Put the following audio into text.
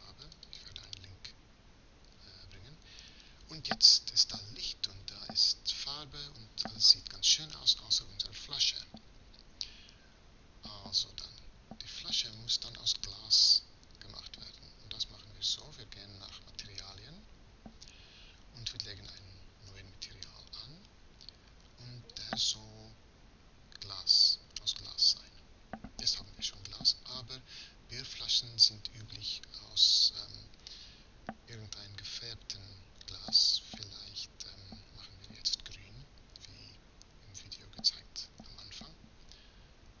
habe. Ich werde einen Link bringen. Und jetzt ist da Licht und da ist Farbe und alles sieht ganz schön aus, außer unsere Flasche. Also dann, die Flasche muss dann aus Glas gemacht werden. Und das machen wir so, wir gehen nach Materialien und wir legen einen neuen Material an und der soll aus Glas sein. Jetzt haben wir schon Glas, aber Bierflaschen sind üblich aus irgendeinem gefärbten Glas. Vielleicht machen wir jetzt grün, wie im Video gezeigt am Anfang.